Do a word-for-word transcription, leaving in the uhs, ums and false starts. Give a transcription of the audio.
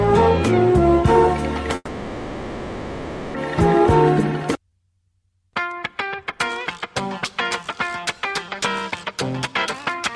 (no speech)